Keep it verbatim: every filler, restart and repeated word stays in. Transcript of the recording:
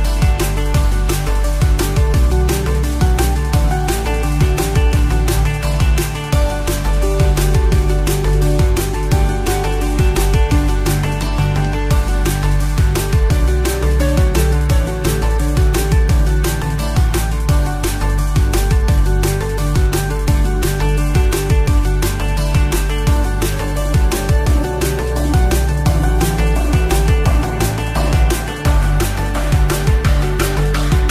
(no speech)